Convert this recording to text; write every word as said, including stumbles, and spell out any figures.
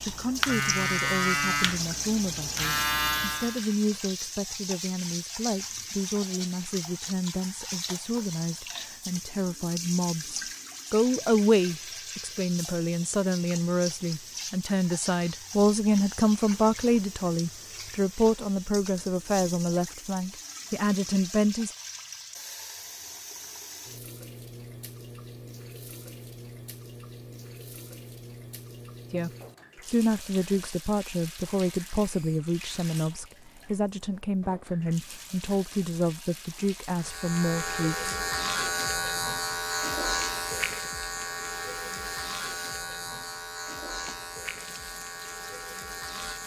But contrary to what had always happened in their former battles, instead of the news they expected of the enemy's flight, these orderly masses returned thence as disorganized and terrified mobs. "Go away!" exclaimed Napoleon suddenly and morosely, and turned aside. Walsingham had come from Barclay de Tolly to report on the progress of affairs on the left flank. The adjutant bent his Yeah. Soon after the Duke's departure, before he could possibly have reached Semenovsk, his adjutant came back from him and told Kutuzov that the Duke asked for more troops.